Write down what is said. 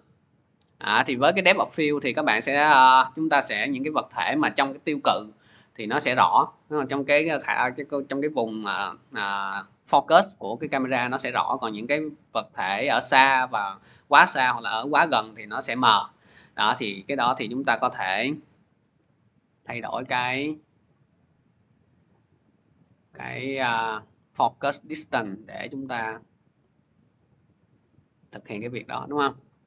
Thì với cái depth of field thì các bạn sẽ chúng ta sẽ những cái vật thể mà trong cái tiêu cự thì nó sẽ rõ, trong cái vùng focus của cái camera nó sẽ rõ, còn những cái vật thể ở xa và quá xa hoặc là ở quá gần thì nó sẽ mờ. Đó, thì cái đó thì chúng ta có thể thay đổi cái focus distance để chúng ta thực hiện cái việc đó, đúng không?